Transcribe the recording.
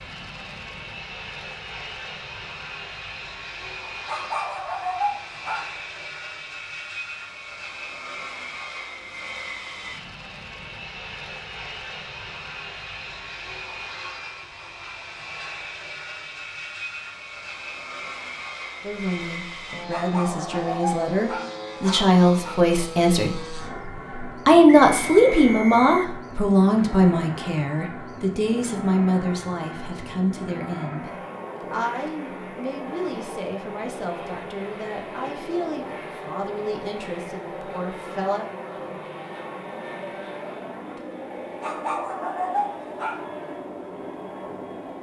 Read Mrs. Germany's letter. The child's voice answered, "I am not sleepy, Mamma." Prolonged by my care, the days of my mother's life have come to their end. I may really say for myself, Doctor, that I feel a fatherly interest in the poor fella.